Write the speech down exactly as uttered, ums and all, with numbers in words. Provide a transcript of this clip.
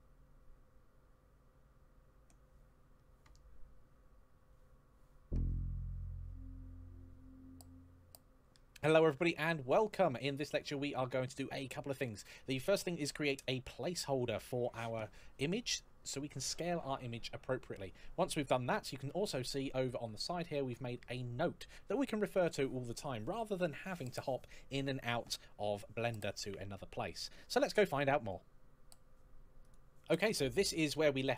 Hello everybody and welcome. In this lecture we are going to do a couple of things. The first thing is create a placeholder for our image so we can scale our image appropriately. Once we've done that, you can also see over on the side here we've made a note that we can refer to all the time rather than having to hop in and out of Blender to another place. So let's go find out more. Okay, so this is where we left